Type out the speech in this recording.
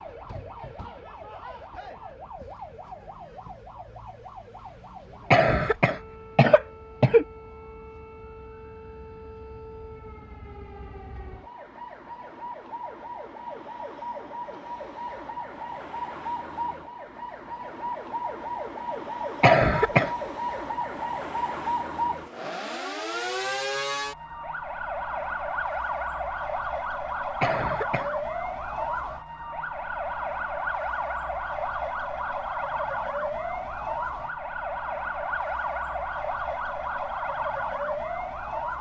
(no speech)